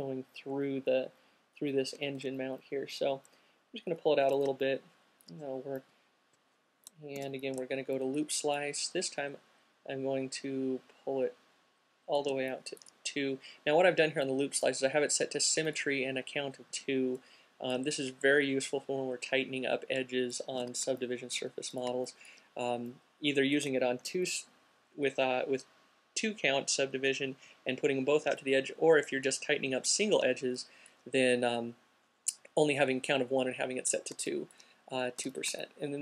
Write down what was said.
going through this engine mount here. So I'm just going to pull it out a little bit. And again, we're going to go to loop slice. This time I'm going to pull it all the way out to 2. Now what I've done here on the loop slice is I have it set to symmetry and a count of 2. This is very useful for when we're tightening up edges on subdivision surface models. Either using it on 2 with 2 count subdivision and putting them both out to the edge, or if you're just tightening up single edges, then only having a count of 1 and having it set to 2%. And then